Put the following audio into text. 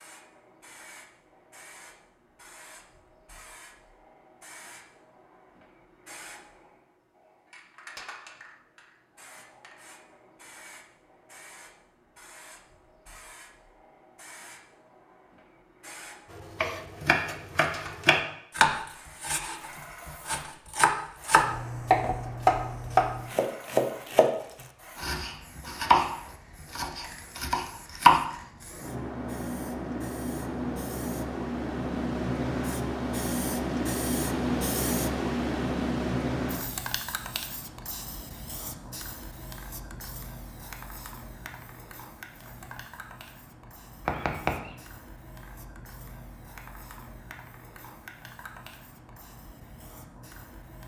(no speech)